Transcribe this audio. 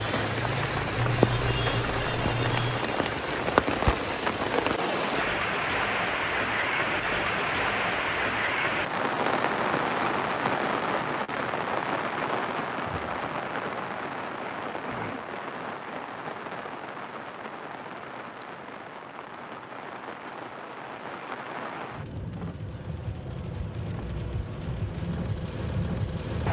(no speech)